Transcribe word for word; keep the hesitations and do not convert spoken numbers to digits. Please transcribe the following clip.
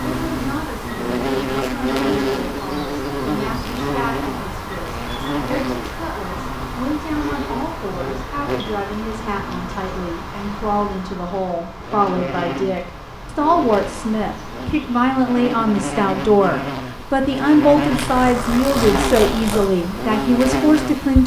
Driving his hat on tightly, and crawled into the hole, followed by Dick. Stalwart Smith kicked violently on the stout door, but the unbolted sides yielded so easily that he was forced to cling